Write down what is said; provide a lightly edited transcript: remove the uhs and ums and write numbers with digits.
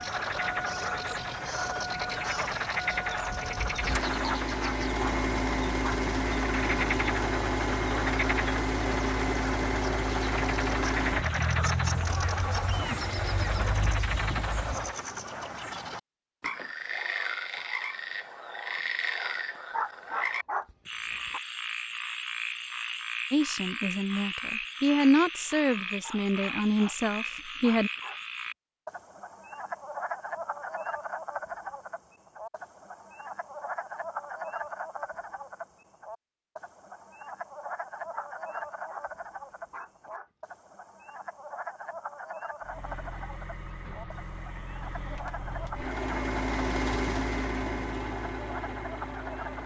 Nation is immortal. He had not served this mandate on himself. He had